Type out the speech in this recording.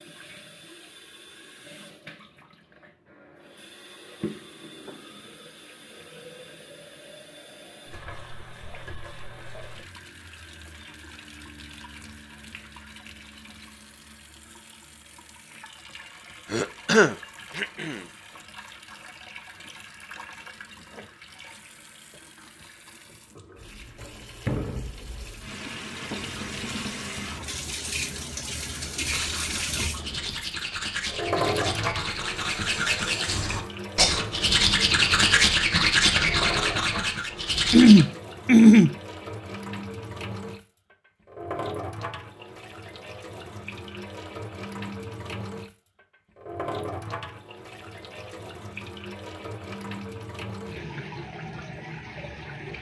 (no speech)